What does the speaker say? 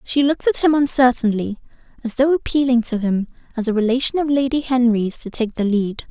She looked at him uncertainly, as though appealing to him as a relation of Lady Henry's to take the lead.